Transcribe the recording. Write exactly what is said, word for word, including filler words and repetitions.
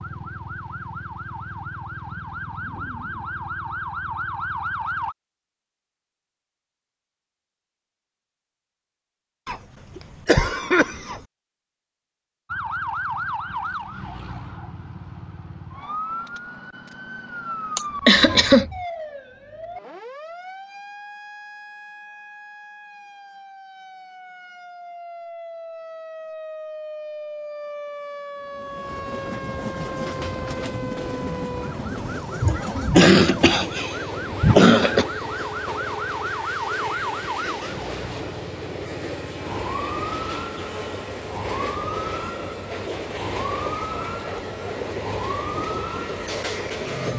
(no speech)